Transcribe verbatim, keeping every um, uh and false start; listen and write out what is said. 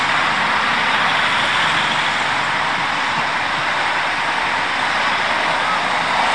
(no speech)